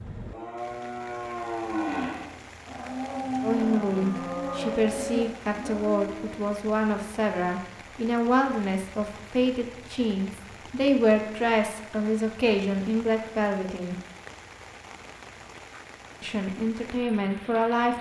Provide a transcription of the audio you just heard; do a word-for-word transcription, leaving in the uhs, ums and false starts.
Rolling, rolling, she perceived afterward it was one of several. In a wilderness of faded chintz, they were dressed on this occasion in black velveteen. Entertainment for a life